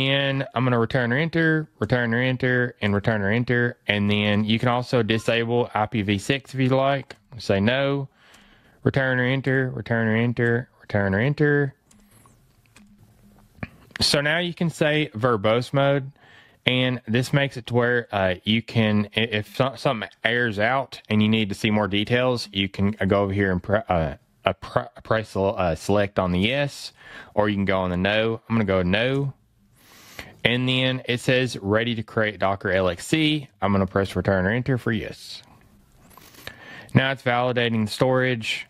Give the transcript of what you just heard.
And I'm going to return or enter, and return or enter. And then you can also disable IPv6 if you like. Say no, return or enter, return or enter, return or enter. So now you can say verbose mode. And this makes it to where you can, if something airs out and you need to see more details, you can go over here and press select on the yes, or you can go on the no. I'm going to go no. And then it says ready to create Docker LXC. I'm going to press return or enter for yes. Now it's validating the storage.